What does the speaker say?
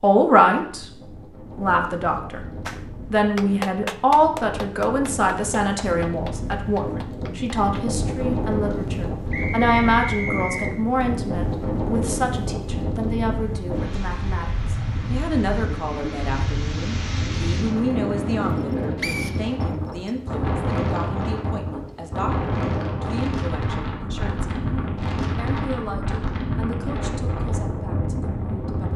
All right, laughed the doctor. Then we had all better go inside the sanitarium walls at once. She taught history and literature, and I imagine girls get more intimate with such a teacher than they ever do with the mathematics. We had another caller that afternoon, he whom we know as the omnivoter, to thank him for the influence that had got him the appointment as doctor to the influential insurance company. Aaron realized it, and the coach took Cosette back to the